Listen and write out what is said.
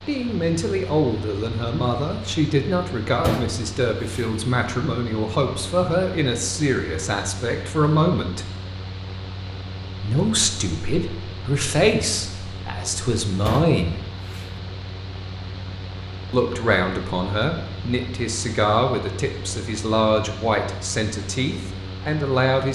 Being mentally older than her mother, she did not regard Mrs. Durbeyfield's matrimonial hopes for her in a serious aspect for a moment. "No, stupid. Her face, as 'twas mine." Looked round upon her, nipped his cigar with the tips of his large white centre teeth, and allowed his